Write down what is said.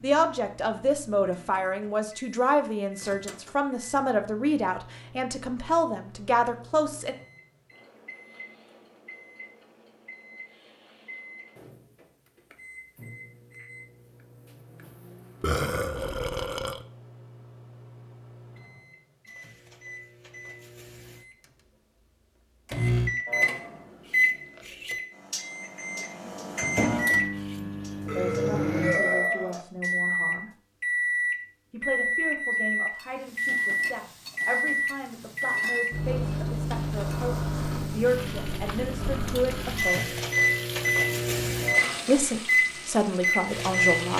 The object of this mode of firing was to drive the insurgents from the summit of the redoubt and to compel them to gather close in. He played a fearful game of hide-and-seek with death every time that the flat-nosed face of the spectre approached. The urchin administered to it a thought. "Listen," suddenly cried Enjolras.